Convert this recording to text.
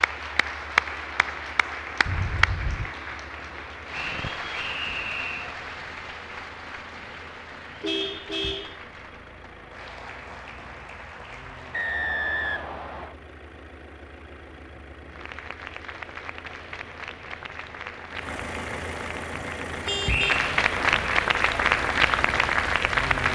(no speech)